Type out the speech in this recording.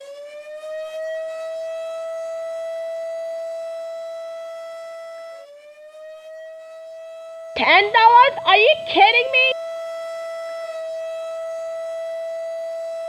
$10? Are you kidding me?